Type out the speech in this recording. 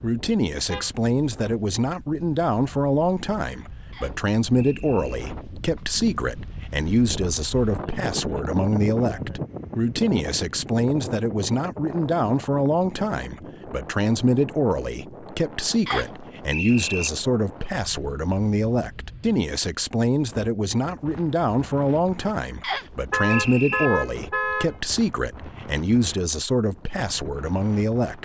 Rutinius explains that it was not written down for a long time, but transmitted orally, kept secret, and used as a sort of password among the elect. Rutinius explains that it was not written down for a long time, but transmitted orally, kept secret, and used as a sort of password among the elect. Rutinius explains that it was not written down for a long time, but transmitted orally, kept secret, and used as a sort of password among the elect.